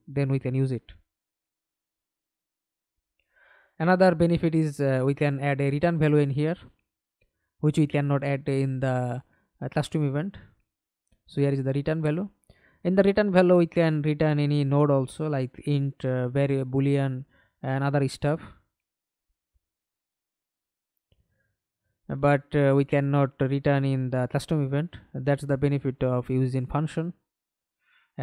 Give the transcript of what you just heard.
then we can use it. Another benefit is we can add a return value in here, which we cannot add in the custom event. So here is the return value. In the return value we can return any node also, like int, variable, boolean and other stuff, but we cannot return in the custom event. That's the benefit of using function.